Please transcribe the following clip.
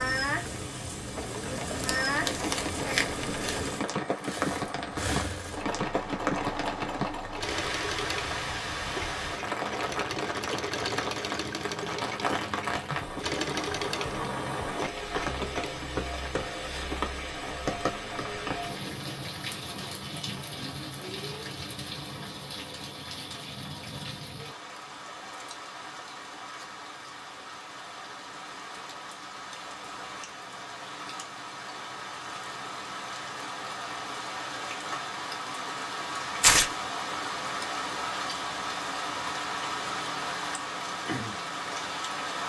(no speech)